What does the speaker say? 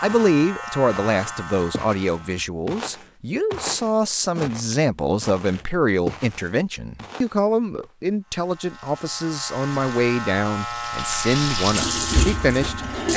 I believe, toward the last of those audio visuals, you saw some examples of Imperial intervention. You call them intelligent offices on my way down, and send one up. He finished.